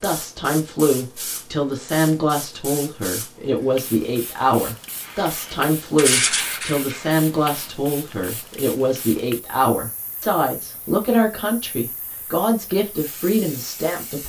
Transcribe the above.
Thus time flew, till the sandglass told her it was the 8th hour. Thus time flew, till the sandglass told her it was the 8th hour. Besides, look at our country. God's gift of freedom is stamped upon